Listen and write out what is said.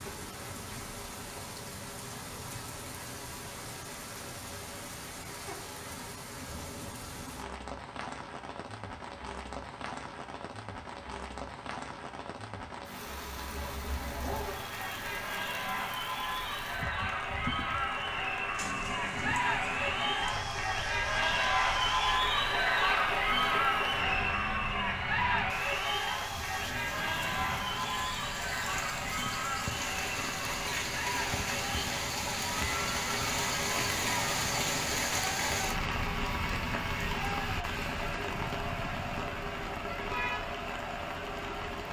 (no speech)